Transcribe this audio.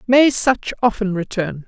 may such often return.